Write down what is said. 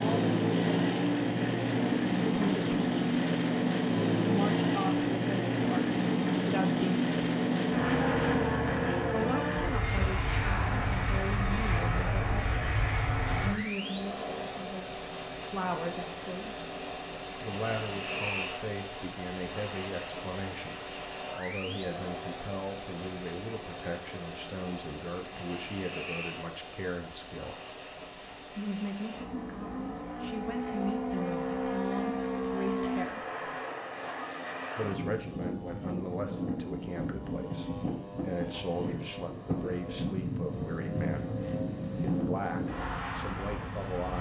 always been affectionate, supportive, consistent. He watched us prepare parties without being too strict. But one of the things I always tried and very new and never altered, beauty of nature and just flowers and fruits. The latter was Colin's faith began a heavy explanation. Although he had been compelled to lose a little protection of stones and dirt to which he had devoted much care and skill. These magnificent couples, she went to meet them on one great terrace. But his regiment went unmolested to a camping place, and its soldiers slept the brave sleep of wearied men. In black, some white bubble